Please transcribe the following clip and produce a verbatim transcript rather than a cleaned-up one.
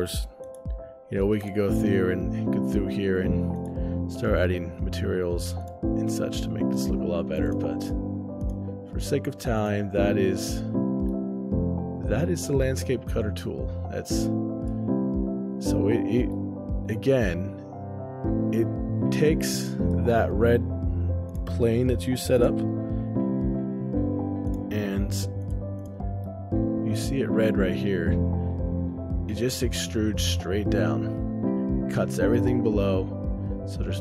You know, we could go through and go through here and start adding materials and such to make this look a lot better, but for sake of time, that is that is the landscape cutter tool. That's so it, it again it takes that red plane that you set up, and you see it red right here. It just extrudes straight down, cuts everything below, so there's